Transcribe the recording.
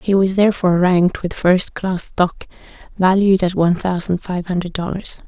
He was therefore ranked with first-class stock, valued at $1,500.